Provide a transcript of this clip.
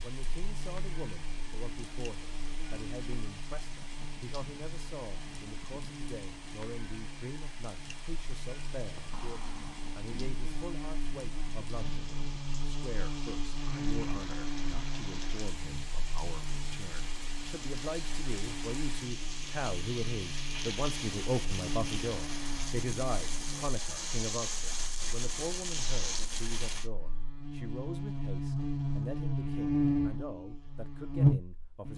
When the king saw the woman for what before him, that he had been impressed with, he thought he never saw in the course of the day, nor indeed dream of night, a creature so fair and good, and he gave his full heart's weight of love to her. Swear first, on your honour, not to inform him of our return. Should be obliged to you, were you to tell who it is that wants me to open my bottom door. It is I, Connachar, King of Ulster. When the poor woman heard that she was at the door, she rose with haste, and let in the king, and all that could get in,